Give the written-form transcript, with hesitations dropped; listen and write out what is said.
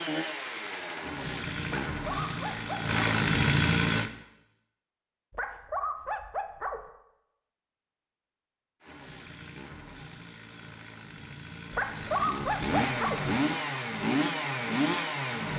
(no speech)